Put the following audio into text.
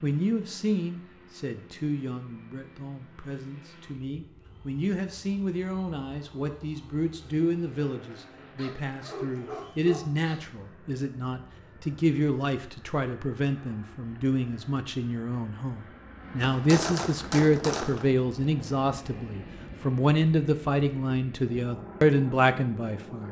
When you have seen, said 2 young Breton peasants to me, when you have seen with your own eyes what these brutes do in the villages they pass through, it is natural, is it not, to give your life to try to prevent them from doing as much in your own home. Now this is the spirit that prevails inexhaustibly from one end of the fighting line to the other, red and blackened by fire.